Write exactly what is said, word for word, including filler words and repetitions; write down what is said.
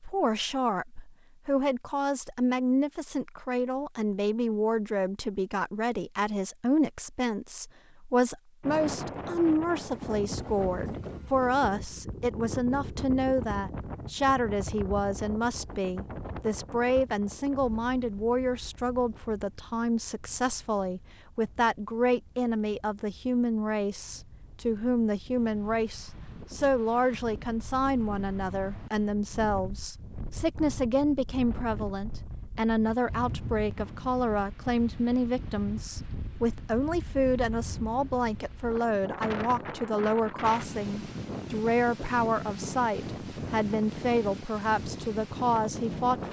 Poor Sharp, who had caused a magnificent cradle and baby wardrobe to be got ready at his own expense, was most unmercifully scored. For us it was enough to know that, shattered as he was and must be, this brave and single-minded warrior struggled for the time successfully with that great enemy of the human race, to whom the human race so largely consign one another and themselves. Sickness again became prevalent, and another outbreak of cholera claimed many victims. With only food and a small blanket for load, I walked to the lower crossing. The rare power of sight had been fatal perhaps to the cause he fought